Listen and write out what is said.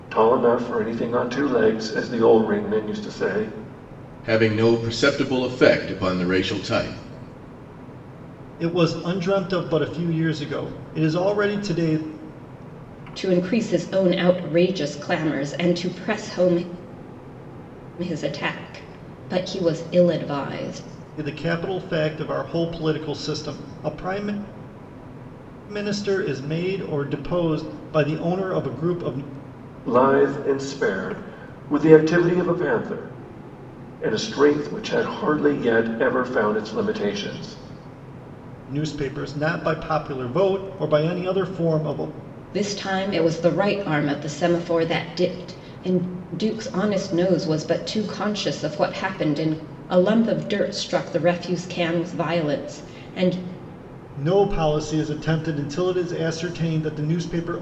Tall enough for anything on 2 legs, as the old ringmen used to say. Having no perceptible effect upon the racial type. It was undreamt of but a few years ago. It is already today. To increase his own outrageous clamors and to press home his attack. But he was ill-advised. The capital fact of our whole political system. A prime minister is made or deposed by the owner of a group of lithe and spare, with the activity of a panther, and a strength which had hardly yet ever found its limitations. Newspapers, not by popular vote or by any other form of. This time it was the right arm of the semaphore that dipped, and Duke's honest nose was but too conscious of what happened, and a lump of dirt struck the refuse can with violence, and no policy is attempted until it is ascertained that the newspaper